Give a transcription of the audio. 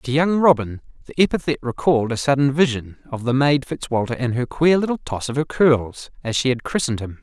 To young Robin, the epithet recalled a sudden vision of the maid Fitzwalter and her queer little toss of her curls, as she had christened him.